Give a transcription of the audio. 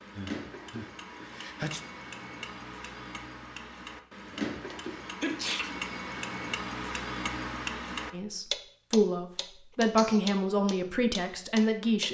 Full of that Buckingham was only a pretext, and that Guiche